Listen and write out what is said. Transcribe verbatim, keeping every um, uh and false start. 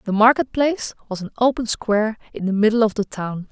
The marketplace was an open square in the middle of the town.